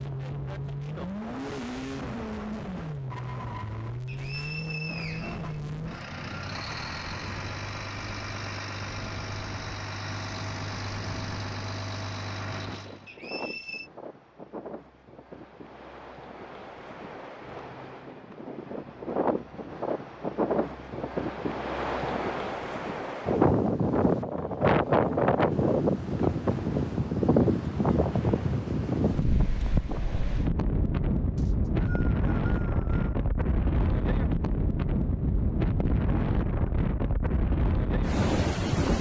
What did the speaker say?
(no speech)